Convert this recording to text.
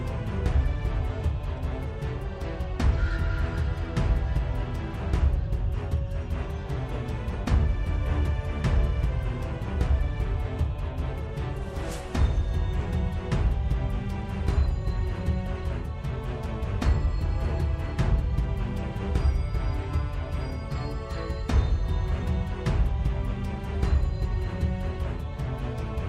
(no speech)